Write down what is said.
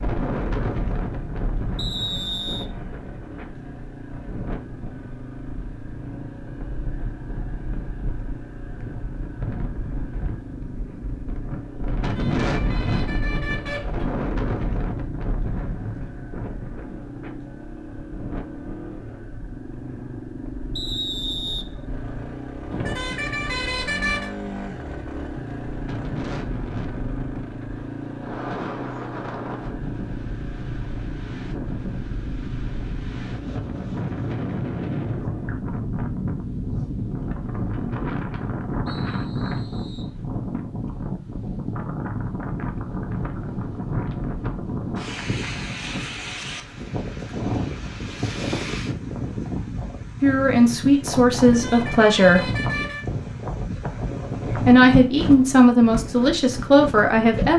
Pure and sweet sources of pleasure. And I have eaten some of the most delicious clover I have ever